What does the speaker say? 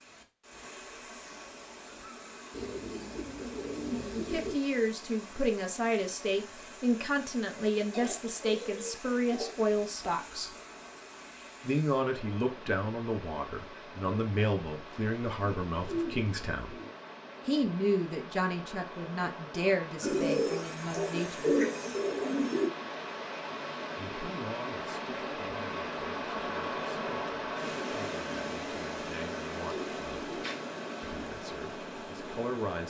50 years to putting aside a stake, incontinently invest the stake in spurious oil stocks. Leaning on it, he looked down on the water and on the mailboat clearing the harbor mouth of Kingstown. He knew that Johnny Chuck would not dare disobey Old Mother Nature. He hung on and stood at the water. He answered, his color rising.